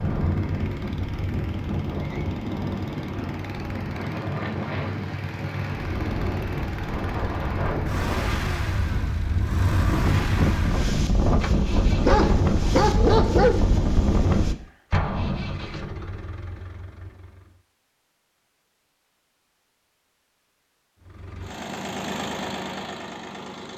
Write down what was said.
(no speech)